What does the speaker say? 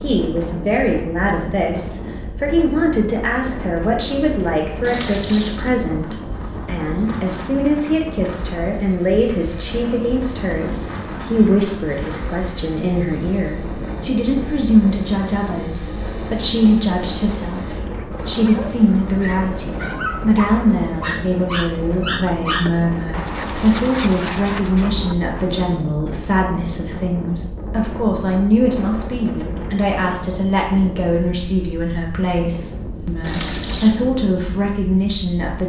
He was very glad of this, for he wanted to ask her what she would like for a Christmas present, and as soon as he had kissed her and laid his cheek against hers, he whispered his question in her ear. She didn't presume to judge others, but she judged herself. She'd seen the reality. Madame Mel gave a low, vague murmur, a sort of recognition of the general sadness of things. Of course, I knew it must be you, and I asked her to let me go and receive you in her place. A sort of recognition of the